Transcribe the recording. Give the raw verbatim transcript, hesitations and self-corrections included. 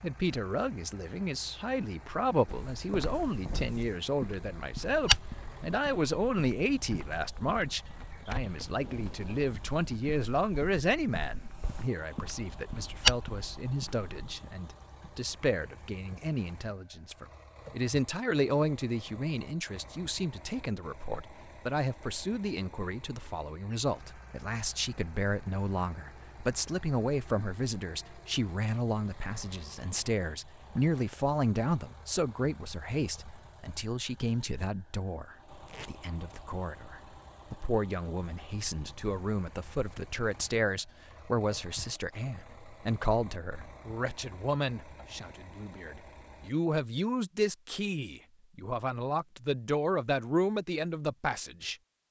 that Peter Rugg is living is highly probable, as he was only ten years older than myself, and I was only eighty last March. I am as likely to live twenty years longer as any man." Here I perceived that Mister Felt was in his dotage, and despaired of gaining any intelligence from him. "It is entirely owing to the humane interest you seem to take in the report that I have pursued the inquiry to the following result." At last she could bear it no longer, but slipping away from her visitors, she ran along the passages and stairs, nearly falling down them, so great was her haste, until she came to that door at the end of the corridor. The poor young woman hastened to a room at the foot of the turret stairs, where was her sister Anne, and called to her. "Wretched woman," shouted Bluebeard, "you have used this key. You have unlocked the door of that room at the end of the passage."